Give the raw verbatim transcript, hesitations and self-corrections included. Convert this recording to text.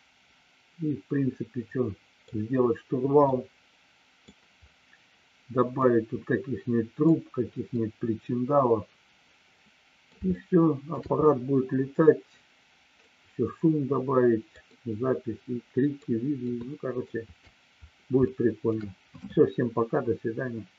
И в принципе что, сделать штурвал, добавить тут каких-нибудь труб, каких-нибудь причиндалов. И все, аппарат будет летать. Еще шум добавить, записи, крики, видео. Ну короче, будет прикольно. Все, всем пока, до свидания.